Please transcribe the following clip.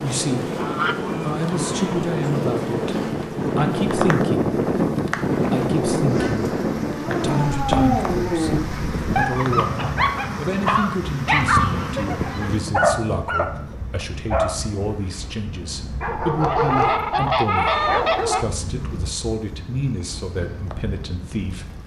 You see, I was stupid, I am about it. I keep thinking. Time to time comes, and all along, if anything could induce me to visit Sulaco, I should hate to see all these changes. It would be Antoni, disgusted with the sordid meanness of that impenitent thief,